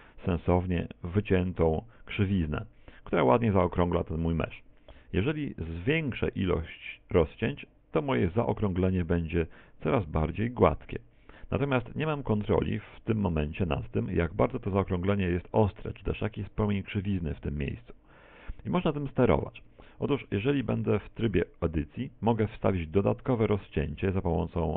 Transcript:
sensownie wyciętą krzywiznę, która ładnie zaokrągla ten mój mesz. Jeżeli zwiększę ilość rozcięć, to moje zaokrąglenie będzie coraz bardziej gładkie. Natomiast nie mam kontroli w tym momencie nad tym, jak bardzo to zaokrąglenie jest ostre, czy też jaki jest promień krzywizny w tym miejscu. I można tym sterować. Otóż, jeżeli będę w trybie edycji, mogę wstawić dodatkowe rozcięcie za pomocą